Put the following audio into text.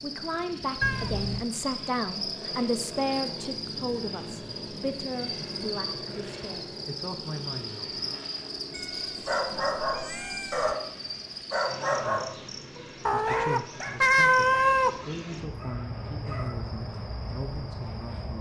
We climbed back again and sat down, and despair took hold of us. Bitter, black despair. It's off my mind now.